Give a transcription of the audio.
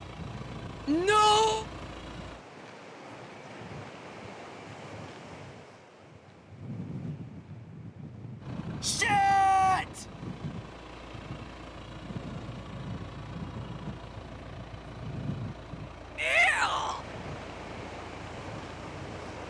No! Shit! Ew!